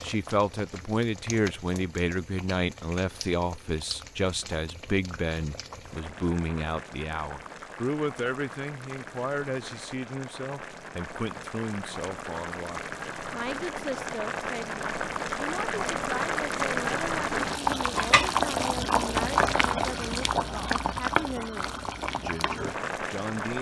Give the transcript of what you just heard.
She felt at the point of tears when he bade her good night and left the office just as Big Ben was booming out the hour. "Through with everything?" he inquired as he seated himself, and Quint threw himself on watch. "My good sister," said he, "do not be surprised that you will never have to see me all the time and married under the look of happy memories." Ginger, John D.